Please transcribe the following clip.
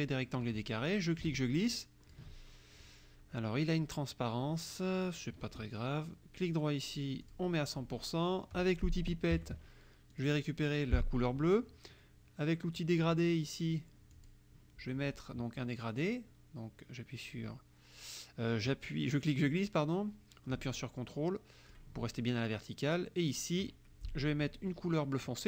des rectangles et des carrés, je clique, je glisse. Alors il a une transparence, c'est pas très grave. Clic droit ici, on met à 100%. Avec l'outil pipette, je vais récupérer la couleur bleue. Avec l'outil dégradé ici, je vais mettre donc un dégradé. Donc j'appuie sur, je clique, je glisse, pardon, en appuyant sur CTRL pour rester bien à la verticale. Et ici, je vais mettre une couleur bleu foncé.